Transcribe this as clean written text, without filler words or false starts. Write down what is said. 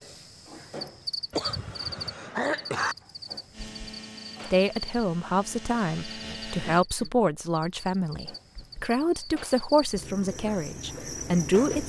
Stay at home half the time to help support the large family. Crowd took the horses from the carriage and drew it